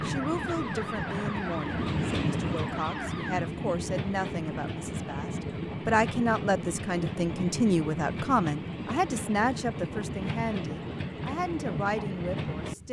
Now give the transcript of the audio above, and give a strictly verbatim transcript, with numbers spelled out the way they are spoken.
She will feel differently in the morning, said Mister Wilcox, who had of course said nothing about Missus Bast. But I cannot let this kind of thing continue without comment. I had to snatch up the first thing handy. I hadn't a riding whip or stick.